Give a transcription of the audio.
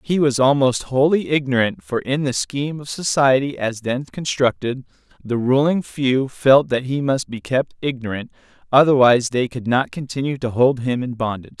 He was almost wholly ignorant, for in the scheme of society as then constructed, the ruling few felt that he must be kept ignorant, otherwise they could not continue to hold him in bondage.